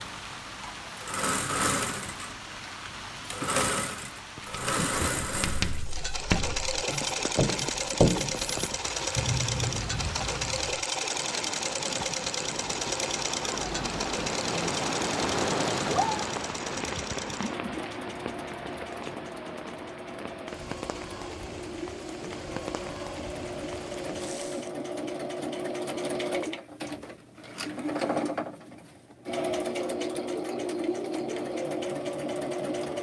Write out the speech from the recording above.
(no speech)